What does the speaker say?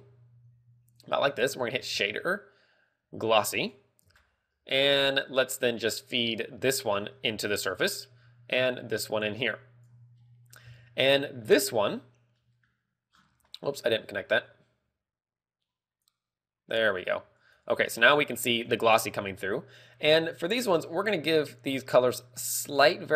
About like this. We're going to hit shader, glossy. And let's then just feed this one into the surface and this one in here. And this one, whoops, I didn't connect that. There we go. Okay, so now we can see the glossy coming through. And for these ones, we're going to give these colors slight